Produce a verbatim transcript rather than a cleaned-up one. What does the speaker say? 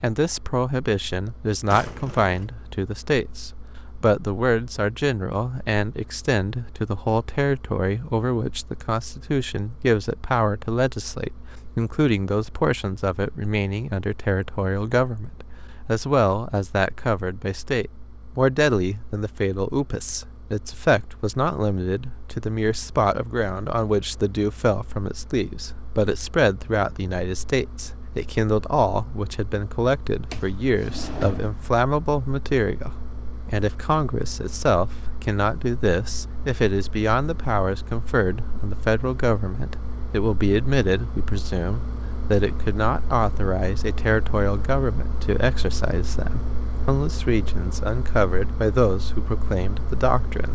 And this prohibition is not confined to the states, but the words are general, and extend to the whole territory over which the Constitution gives it power to legislate, including those portions of it remaining under territorial government, as well as that covered by state. More deadly than the fatal upas, its effect was not limited to the mere spot of ground on which the dew fell from its leaves, but it spread throughout the United States. It kindled all which had been collected for years of inflammable material. And if Congress itself cannot do this, if it is beyond the powers conferred on the federal government, it will be admitted, we presume, that it could not authorize a territorial government to exercise them. Boundless regions uncovered by those who proclaimed the doctrine